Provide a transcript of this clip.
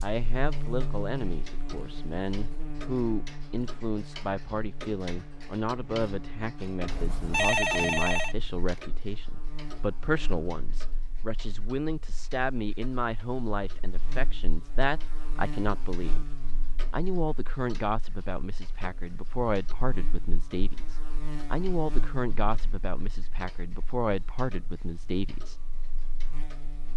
I have political enemies, of course, men who, influenced by party feeling, are not above attacking methods and possibly my official reputation, but personal ones, wretches willing to stab me in my home life and affections, that I cannot believe. I knew all the current gossip about Mrs. Packard before I had parted with Miss Davies.